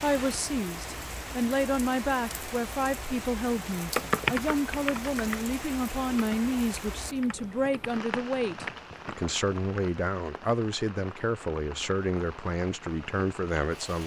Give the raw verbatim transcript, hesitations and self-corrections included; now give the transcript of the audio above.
I was seized and laid on my back where five people held me, a young colored woman leaping upon my knees which seemed to break under the weight. A concerned way down. Others hid them carefully, asserting their plans to return for them at some